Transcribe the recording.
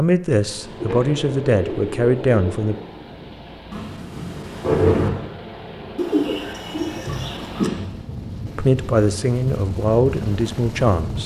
Amid this, the bodies of the dead were carried down from the accompanied by the singing of wild and dismal chants.